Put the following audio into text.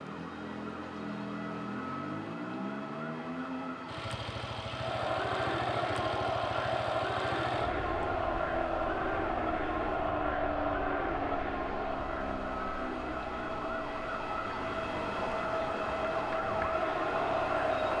(no speech)